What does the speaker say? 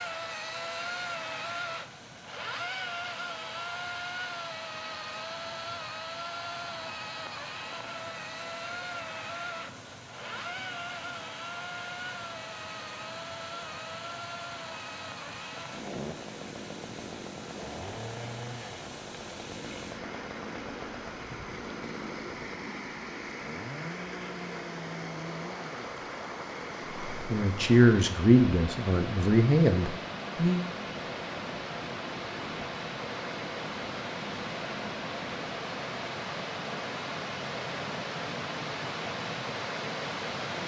Cheers greeted us on every hand.